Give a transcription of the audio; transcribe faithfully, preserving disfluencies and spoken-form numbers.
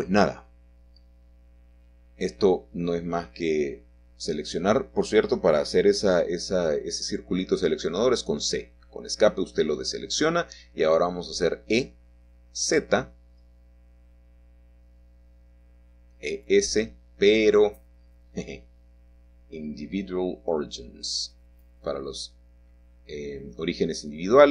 Pues nada. Esto no es más que seleccionar, por cierto, para hacer esa, esa, ese circulito seleccionador es con C. Con escape usted lo deselecciona y ahora vamos a hacer E, Z, E, S, pero jeje, Individual Origins, para los eh, orígenes individuales.